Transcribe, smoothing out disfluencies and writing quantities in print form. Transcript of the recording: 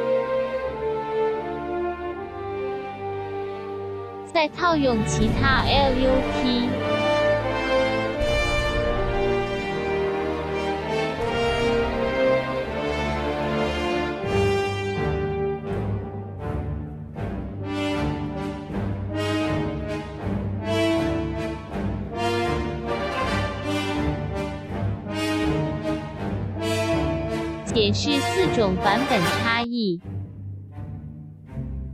再套用其他 LUT。解释4种版本差异。